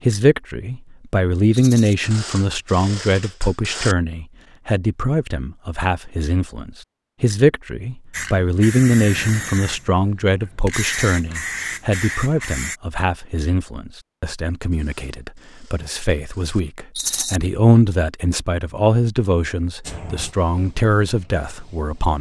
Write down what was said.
His victory, by relieving the nation from the strong dread of popish tyranny, had deprived him of half his influence. His victory, by relieving the nation from the strong dread of popish tyranny, had deprived him of half his influence. And communicated, but his faith was weak, and he owned that, in spite of all his devotions, the strong terrors of death were upon him.